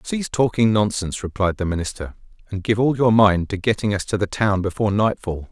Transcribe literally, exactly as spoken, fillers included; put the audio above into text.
"Cease talking nonsense," replied the minister, "and give all your mind to getting us to the town before nightfall."